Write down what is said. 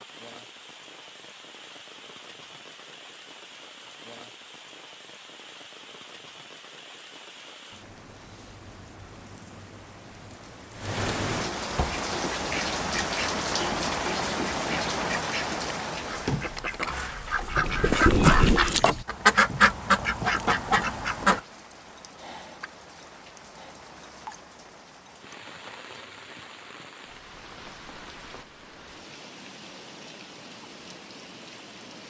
Yeah, yeah,